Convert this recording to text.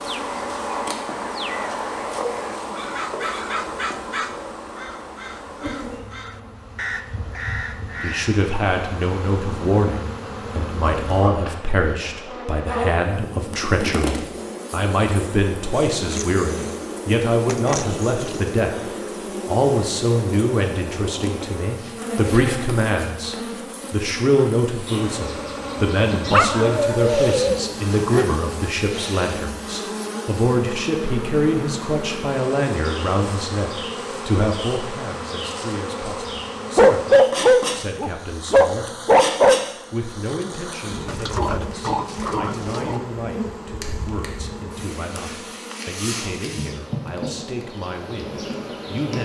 We should have had no note of warning, and might all have perished by the hand of treachery. I might have been twice as weary, yet I would not have left the deck. All was so new and interesting to me. The brief commands, the shrill note of the whistle, the men bustling to their places in the glimmer of the ship's lanterns. Aboard ship he carried his crutch by a lanyard round his neck, to have both hands as free as possible. Said Captain Smollett. With no intention to take offense, I deny your right to put words into my mouth. And you came in here, I'll stake my win. You